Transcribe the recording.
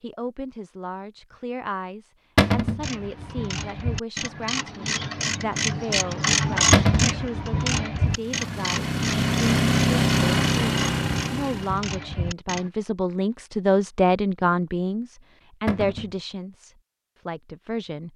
He opened his large, clear eyes, and suddenly it seemed that her wish was granted, that the veil was rent, and she was looking into David's eyes, no longer chained by invisible links to those dead and gone beings and their traditions, like diversion,